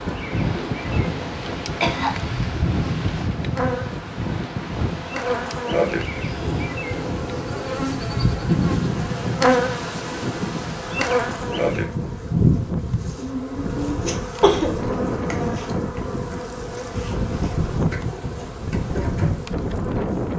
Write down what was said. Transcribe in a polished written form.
(no speech)